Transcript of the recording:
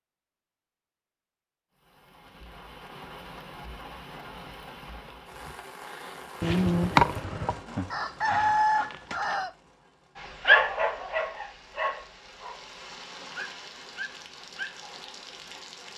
(no speech)